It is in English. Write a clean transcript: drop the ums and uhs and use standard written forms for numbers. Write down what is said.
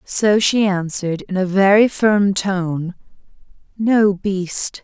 So she answered in a very firm tone, "No, beast."